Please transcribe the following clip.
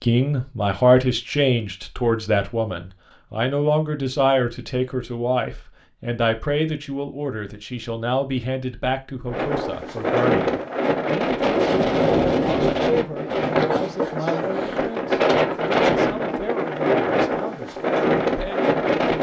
King, my heart is changed towards that woman. I no longer desire to take her to wife, and I pray that you will order that she shall now be handed back to Hokosa for guardian.